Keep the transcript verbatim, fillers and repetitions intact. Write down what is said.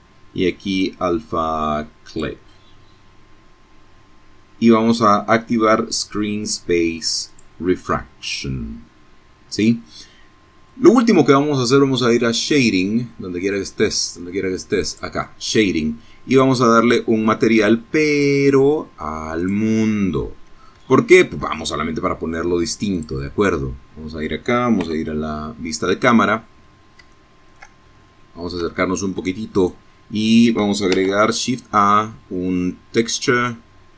y aquí alpha clip. Y vamos a activar Screen Space Refraction. ¿Sí? Lo último que vamos a hacer, vamos a ir a Shading, donde quiera que estés, donde quiera que estés, acá, Shading. Y vamos a darle un material, pero al mundo. ¿Por qué? Pues vamos solamente para ponerlo distinto, ¿de acuerdo? Vamos a ir acá, vamos a ir a la vista de cámara. Vamos a acercarnos un poquitito y vamos a agregar Shift A, un Texture